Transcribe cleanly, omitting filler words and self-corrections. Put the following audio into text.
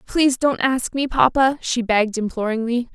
"Please don't ask me, Papa," she begged imploringly.